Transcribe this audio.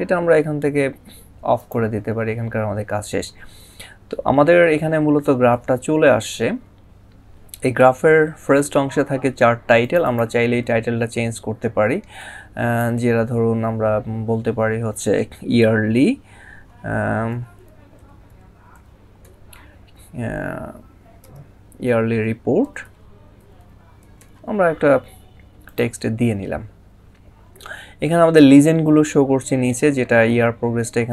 এটা আমরা এখান থেকে অফ করে দিতে পারি, এখানকার আমাদের কাজ শেষ। তো আমাদের এখানে মূলত গ্রাফটা চলে আসছে। এই গ্রাফের ফার্স্ট অংশে থাকে চার্ট টাইটেল, আমরা চাইলে এই টাইটেলটা চেঞ্জ করতে পারি, যেটা ধরুন আমরা বলতে পারি হচ্ছে ইয়ারলি রিপোর্ট, আমরা একটা টেক্সটে দিয়ে নিলাম। এখানে আমাদের লিজেন্ডগুলো শো করছে নিচে, যেটা ইয়ার প্রোগ্রেসটা